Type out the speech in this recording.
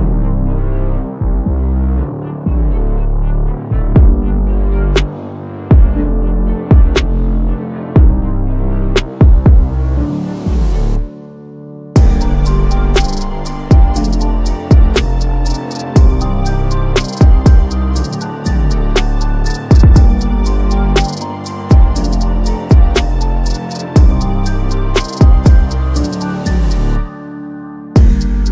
(no speech)